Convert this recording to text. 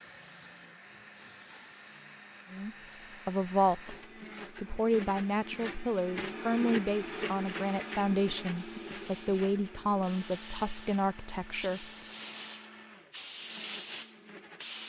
Of a vault, supported by natural pillars firmly based on a granite foundation, like the weighty columns of Tuscan architecture.